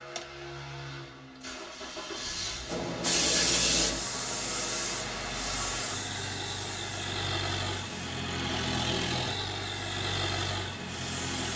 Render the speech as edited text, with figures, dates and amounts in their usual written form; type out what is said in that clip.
(no speech)